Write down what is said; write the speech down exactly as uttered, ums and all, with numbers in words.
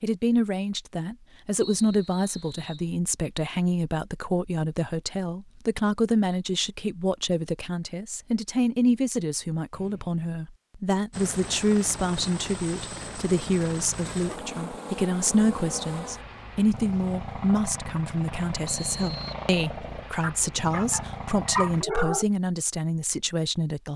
It had been arranged that, as it was not advisable to have the inspector hanging about the courtyard of the hotel, the clerk or the manager should keep watch over the Countess and detain any visitors who might call upon her. That was the true Spartan tribute to the heroes of Leuctra. He could ask no questions. Anything more must come from the Countess herself. "Me," cried Sir Charles, promptly interposing and understanding the situation at a glance.